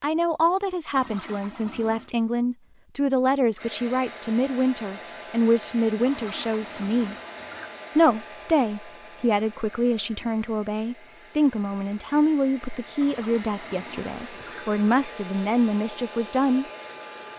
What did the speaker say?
I know all that has happened to him since he left England, through the letters which he writes to Midwinter, and which Midwinter shows to me. No, stay," he added quickly as she turned to obey. "Think a moment and tell me where you put the key of your desk yesterday, for it must have been then the mischief was done."